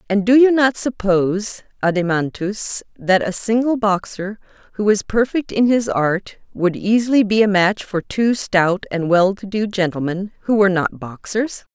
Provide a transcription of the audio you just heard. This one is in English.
And do you not suppose, Adeimantus, that a single boxer who is perfect in his art would easily be a match for 2 stout and well-to-do gentlemen who were not boxers?